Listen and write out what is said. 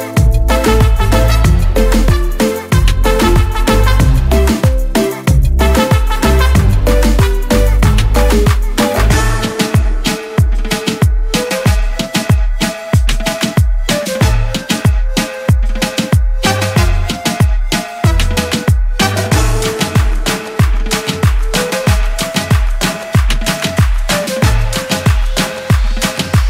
(no speech)